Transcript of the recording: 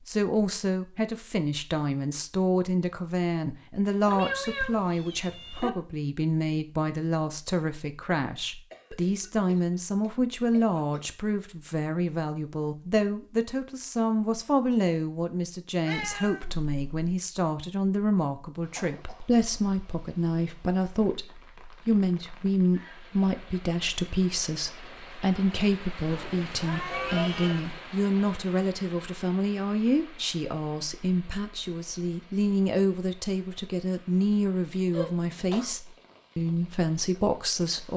So also had the finished diamonds stored in the cavern, and the large supply which had probably been made by the last terrific crash. These diamonds, some of which were large, proved very valuable, though the total sum was far below what Mr. Jenks hoped to make when he started on the remarkable trip. "Bless my pocket knife, but I thought you meant we might be dashed to pieces, and incapable of eating any dinner." "You're not a relative of the family, are you?" she asked impetuously, leaning over the table to get a nearer view of my face. "Fancy boxes